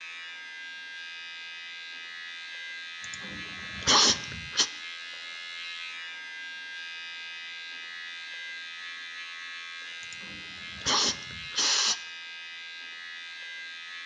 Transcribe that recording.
(no speech)